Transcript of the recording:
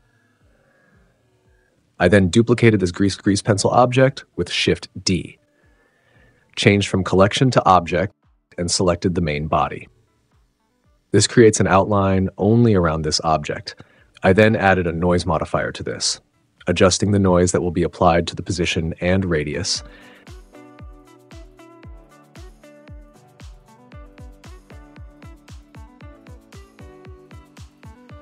I then duplicated this grease pencil object with Shift D, changed from collection to object, and selected the main body. This creates an outline only around this object. I then added a noise modifier to this, adjusting the noise that will be applied to the position and radius.